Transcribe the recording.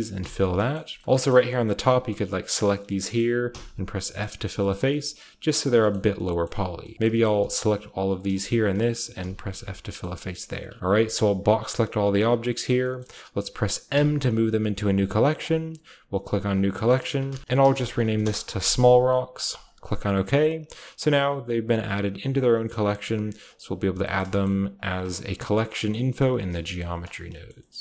and fill that. Also right here on the top, you could like select these here and press F to fill a face, just so they're a bit lower poly. Maybe I'll select all of these here and this and press F to fill a face there. All right, so I'll box select all the objects here. Let's press M to move them into a new collection. We'll click on new collection and I'll just rename this to small rocks. Click on OK. So now they've been added into their own collection. So we'll be able to add them as a collection info in the geometry nodes.